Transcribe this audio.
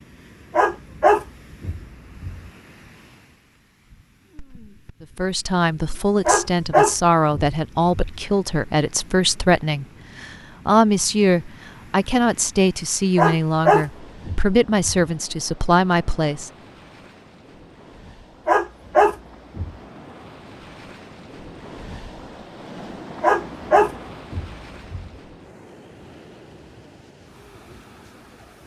The first time, the full extent of the sorrow that had all but killed her at its first threatening. "Ah, monsieur, I cannot stay to see you any longer. Permit my servants to supply my place."